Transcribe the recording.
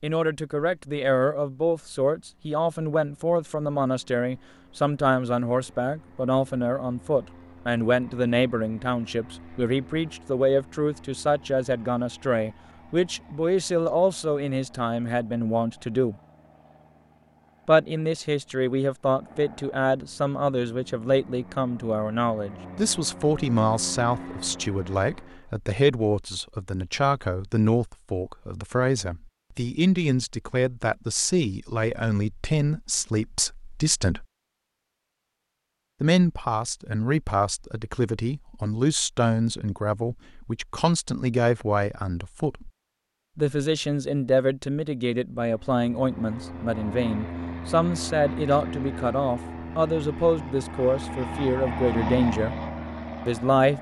In order to correct the error of both sorts, he often went forth from the monastery, sometimes on horseback, but oftener on foot, and went to the neighboring townships, where he preached the way of truth to such as had gone astray, which Boisil also in his time had been wont to do. But in this history we have thought fit to add some others which have lately come to our knowledge. This was 40 miles south of Stewart Lake, at the headwaters of the Nechako, the north fork of the Fraser. The Indians declared that the sea lay only 10 sleeps distant. The men passed and repassed a declivity on loose stones and gravel, which constantly gave way underfoot. The physicians endeavoured to mitigate it by applying ointments, but in vain. Some said it ought to be cut off, others opposed this course for fear of greater danger. His life